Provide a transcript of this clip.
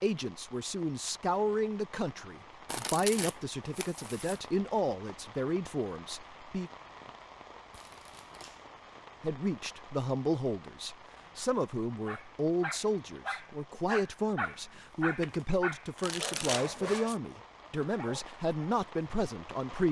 Agents were soon scouring the country, buying up the certificates of the debt in all its varied forms. Had reached the humble holders, some of whom were old soldiers or quiet farmers who had been compelled to furnish supplies for the army. Their members had not been present on